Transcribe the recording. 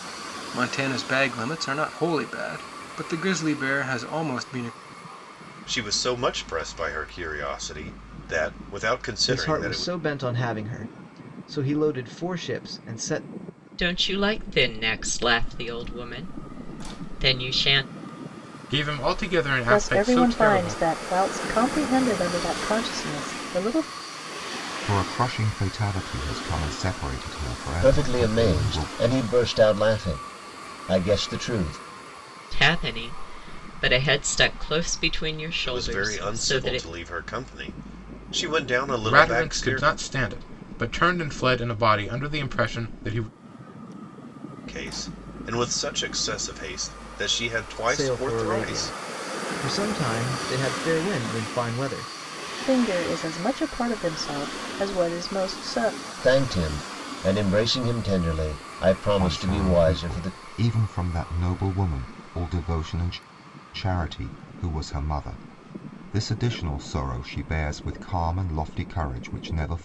Montana's bag limits are not wholly bad, but the grizzly bear has almost been... She was so much pressed by her curiosity that, without considering his heart was so bent on having her, so he loaded 4 ships and set... Don't you like thin necks? Laughed the old woman. Then you shan't... Gave him altogether an aspect so terrible. Thus everyone finds that, whilst comprehended under that consciousness, the little... For a crushing fatality has come and separated her forever. Perfectly amazed, and he burst out laughing. I guessed the truth. Have any, but a head stuck close between your shoulders. It was very uncivil to leave her company. She went down a little back stairs. Could not stand it, but turned and fled in a body under the impression that he... Case, and with such excessive haste that she had twice or thrice. For some time they had fair wind and fine weather. Finger is as much a part of himself as what is most so. Thanked him, and embracing him tenderly, I promised to be wiser for the... Even from that noble woman, all devotion and charity, who was her mother. This additional sorrow she bears with calm and lofty courage which never